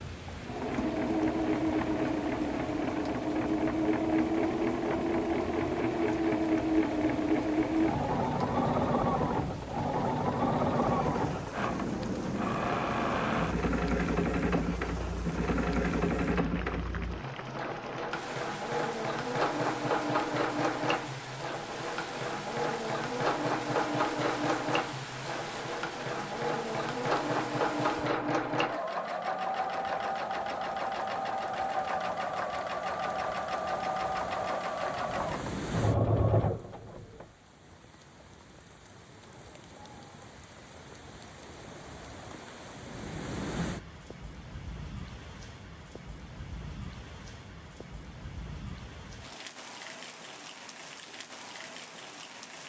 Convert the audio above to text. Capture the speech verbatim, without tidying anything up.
(no speech)